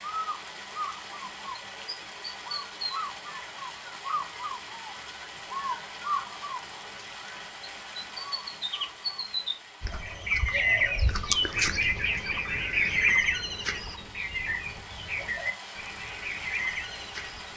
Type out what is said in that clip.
(no speech)